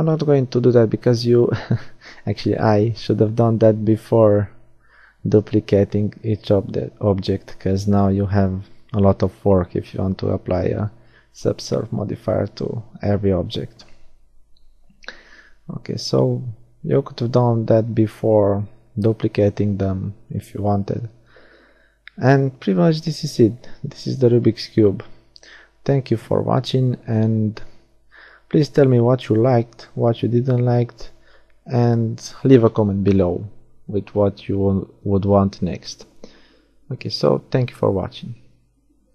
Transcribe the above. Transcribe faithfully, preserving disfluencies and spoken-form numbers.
I'm not going to do that because you actually I should have done that before duplicating each ob object, because now you have a lot of work if you want to apply a subsurf modifier to every object. Okay, so you could have done that before duplicating them if you wanted. And pretty much this is it. This is the Rubik's Cube. Thank you for watching, and please tell me what you liked, what you didn't like, and leave a comment below with what you would want next. Okay, so thank you for watching.